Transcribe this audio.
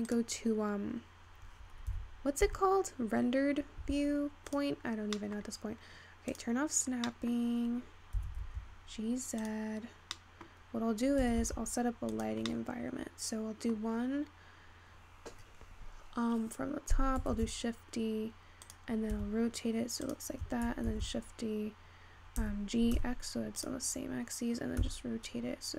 go to what's it called, rendered viewpoint, I don't even know at this point. Okay, turn off snapping, GZ. What I'll do is I'll set up a lighting environment. So I'll do one from the top. I'll do Shift D, and then I'll rotate it so it looks like that, and then Shift D, GX, so it's on the same axes, and then just rotate it so